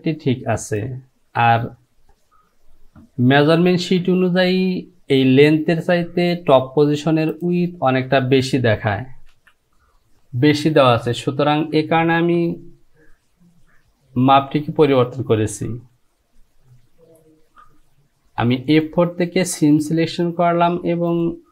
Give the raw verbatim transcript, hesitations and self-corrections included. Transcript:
টি ঠিক আছে আর measurement sheet অনুযায়ী এই লেন্থের চাইতে টপ পজিশনের উইথ অনেকটা বেশি দেখায় বেশি দেওয়া আছে সুতরাং এই কারণে আমি মাপটিকে পরিবর্তন করেছি আমি এফ ফোর থেকে সিম সিলেকশন করলাম এবং